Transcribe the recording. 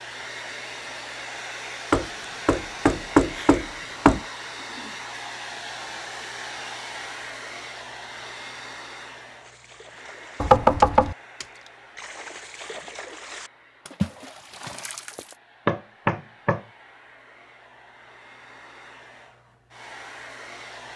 (no speech)